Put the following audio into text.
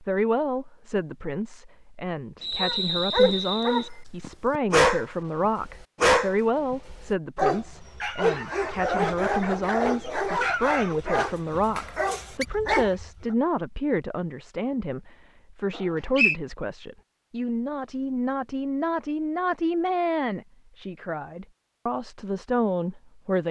"Very well," said the prince, and, catching her up in his arms, he sprang at her from the rock. "Very well," said the prince, and, catching her up in his arms, he sprang with her from the rock. The princess did not appear to understand him, for she retorted his question. "You naughty, naughty, naughty, naughty man!" she cried. Across to the stone, where they